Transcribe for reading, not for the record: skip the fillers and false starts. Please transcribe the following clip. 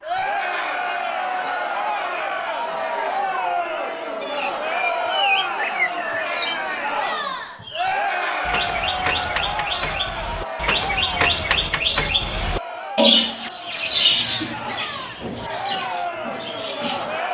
(no speech)